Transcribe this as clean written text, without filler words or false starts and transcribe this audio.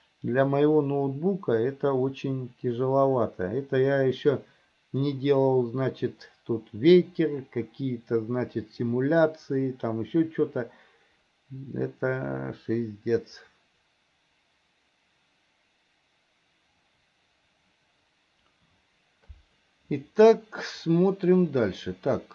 Для моего ноутбука это очень тяжеловато. Это я еще не делал, значит, тут ветер, какие-то, значит, симуляции, там еще что-то. Это шиздец. Итак, смотрим дальше. Так,